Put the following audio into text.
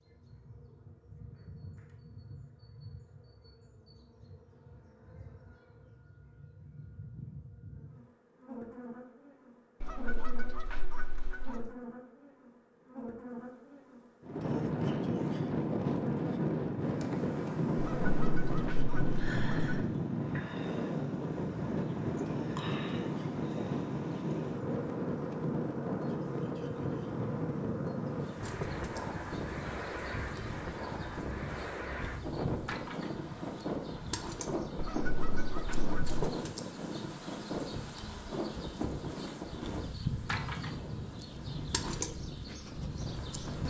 (no speech)